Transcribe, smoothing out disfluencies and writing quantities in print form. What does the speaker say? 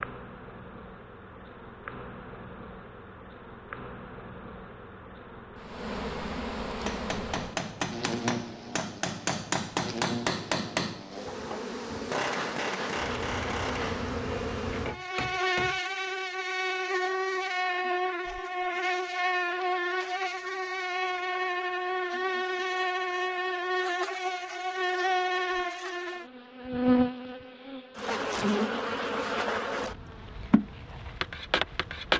(no speech)